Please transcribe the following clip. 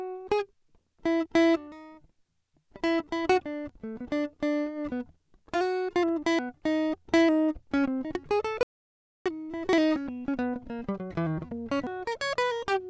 (no speech)